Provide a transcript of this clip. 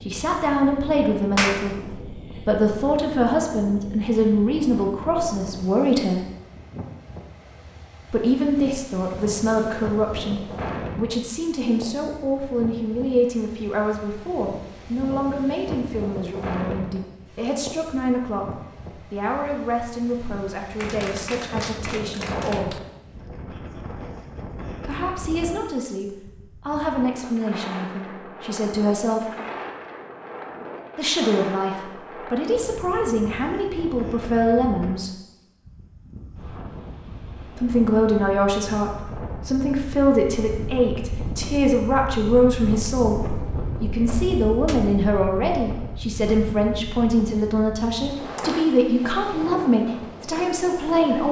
She sat down and played with them a little, but the thought of her husband and his unreasonable crossness worried her. But even this thought of the smell of corruption, which had seemed to him so awful and humiliating a few hours before, no longer made him feel miserable or indignant. It had struck 9 o'clock, the hour of rest and repose after a day of such agitation for all. "Perhaps he is not asleep. I'll have an explanation with him," she said to herself. The sugar of life, but it is surprising how many people prefer lemons. Something glowed in Alyosha's heart. Something filled it till it ached. Tears of rapture rose from his soul. "You can see the woman in her already," she said in French, pointing to little Natásha. "To be that you can't love me, that I am so plain, oh